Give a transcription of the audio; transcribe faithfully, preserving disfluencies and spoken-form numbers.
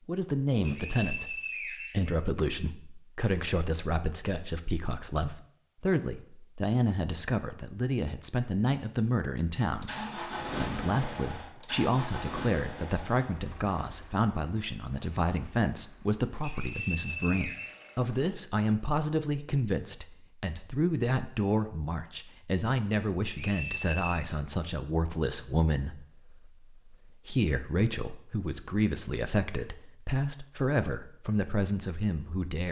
What is the name of the tenant? Interrupted Lucian, cutting short this rapid sketch of Peacock's life. Thirdly, Diana had discovered that Lydia had spent the night of the murder in town. And lastly, she also declared that the fragment of gauze found by Lucian on the dividing fence was the property of Missus Vrain. Of this I am positively convinced, and through that door march, as I never wish again to set eyes on such a worthless woman. Here Rachel, who was grievously affected, passed forever from the presence of him who dared